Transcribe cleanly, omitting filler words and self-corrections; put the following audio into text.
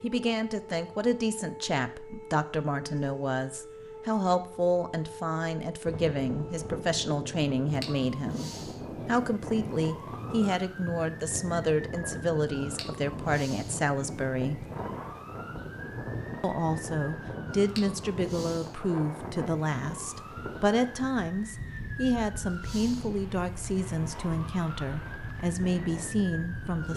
He began to think what a decent chap Dr. Martineau was, how helpful and fine and forgiving his professional training had made him, how completely he had ignored the smothered incivilities of their parting at Salisbury. Also, did Mr. Bigelow approve to the last, but at times he had some painfully dark seasons to encounter, as may be seen from the